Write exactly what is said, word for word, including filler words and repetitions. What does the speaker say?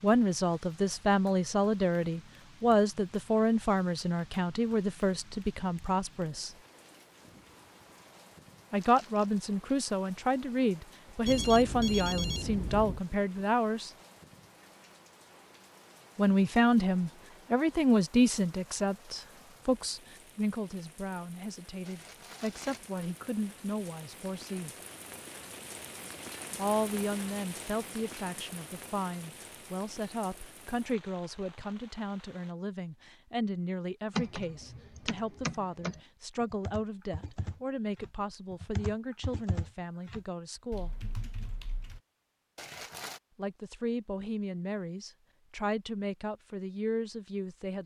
One result of this family solidarity was that the foreign farmers in our county were the first to become prosperous. I got Robinson Crusoe and tried to read, but his life on the island seemed dull compared with ours. When we found him, everything was decent except... Fuchs wrinkled his brow and hesitated, except what he couldn't nowise foresee. All the young men felt the attraction of the fine, well-set-up country girls who had come to town to earn a living, and in nearly every case to help the father struggle out of debt, or to make it possible for the younger children of the family to go to school. Like the three Bohemian Marys, tried to make up for the years of youth they had